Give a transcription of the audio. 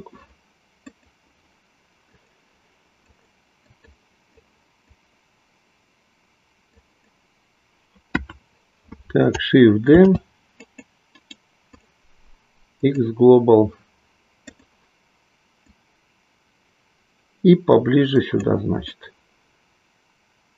Так, Shift-D, X-Global. И поближе сюда, значит.